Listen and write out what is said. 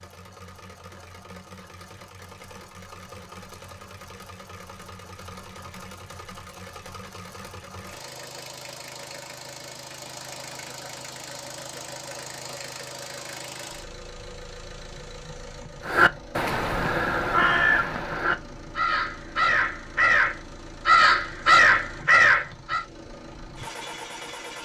(no speech)